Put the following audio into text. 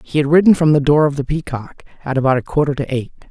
He had ridden from the door of the Peacock at about 7:45.